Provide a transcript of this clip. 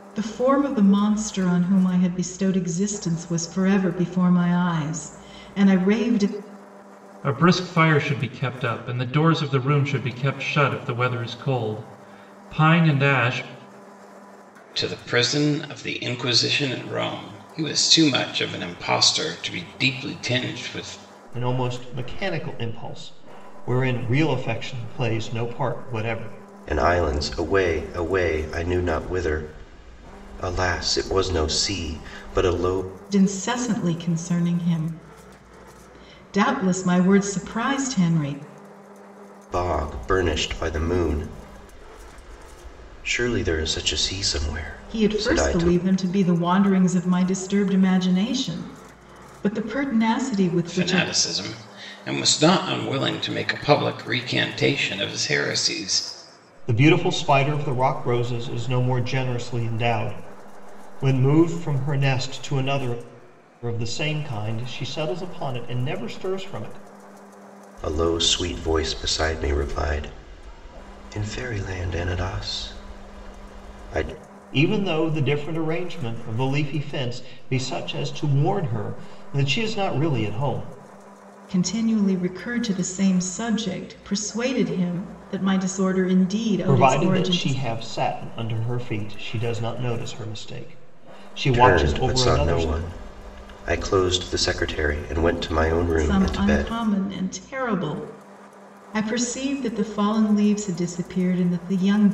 The form of the monster on whom I had bestowed existence was forever before my eyes, and I raved at... A brisk fire should be kept up, and the doors of the room should be kept shut if the weather is cold. Pine and ash... To the prison of the Inquisition at Rome, he was too much of an impostor to be deeply tinged with an almost mechanical impulse, wherein real affection plays no part whatever. And islands, away, away, I knew not whither. Alas, it was no sea, but a low... Incessantly concerning him. Doubtless my words surprised Henry. Bog, burnished by the moon. Surely there is such a sea somewhere. He at first believed them to be the wanderings of my disturbed imagination, but the pertinacity with which fanaticism, and was not unwilling to make a public recantation of his heresies. The beautiful spider of the rock roses is no more generously endowed. When moved from her nest to another of the same kind, she settles upon it and never stirs from it. A low, sweet voice beside me replied, "In fairyland and at us." Even though the different arrangement of the leafy fence be such as to warn her that she is not really at home. Continually recurred to the same subject, persuaded him that my disorder indeed owed its origin. Provided that she have satin under her feet, she does not notice her mistake. She watches over another. No one. I closed the secretary and went to my own room and to bed. Uncommon and terrible. I perceived that the fallen leaves had disappeared and that the young